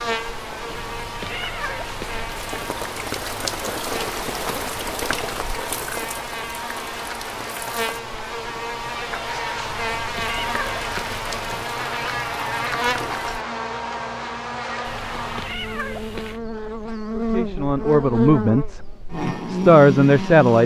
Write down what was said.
Orbital movements, stars and their satellites